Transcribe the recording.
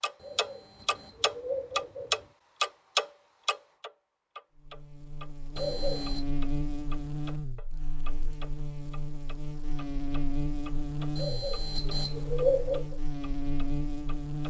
(no speech)